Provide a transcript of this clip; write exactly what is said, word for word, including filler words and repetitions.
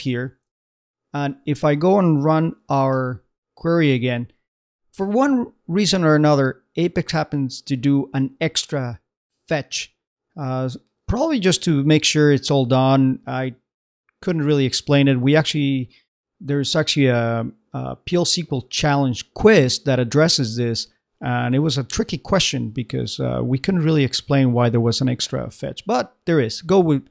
here. And if I go and run our query again, for one reason or another, Apex happens to do an extra fetch. Uh, probably just to make sure it's all done. I couldn't really explain it. We actually, there's actually a, a P L S Q L challenge quiz that addresses this. And it was a tricky question because uh, we couldn't really explain why there was an extra fetch, but there is. Go with